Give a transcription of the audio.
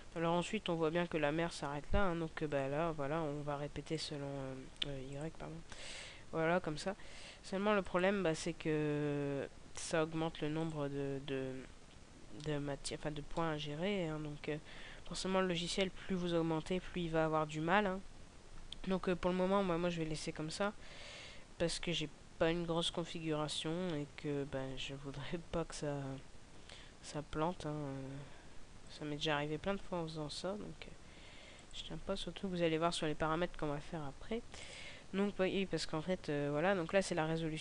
Alors ensuite on voit bien que la mer s'arrête là, hein, donc bah là voilà, on va répéter selon Y, pardon. Voilà, comme ça. Seulement le problème, bah, c'est que ça augmente le nombre de matière, enfin de points à gérer, hein, donc forcément le logiciel, plus vous augmentez, plus il va avoir du mal, hein. Donc pour le moment, moi je vais laisser comme ça, parce que j'ai pas une grosse configuration et que ben je voudrais pas que ça plante, hein. Ça m'est déjà arrivé plein de fois en faisant ça, donc je tiens pas, surtout vous allez voir sur les paramètres qu'on va faire après. Donc oui, parce qu'en fait voilà, donc là c'est la résolution